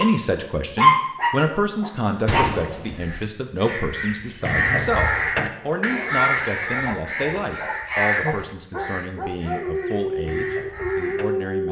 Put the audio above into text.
any such question when a person's conduct affects the interest of no persons besides himself, or needs not affect them unless they like, all the persons concerning being of full age, in the ordinary